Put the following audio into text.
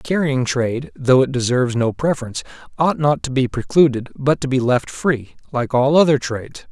Carrying trade, though it deserves no preference, ought not to be precluded, but to be left free, like all other trades.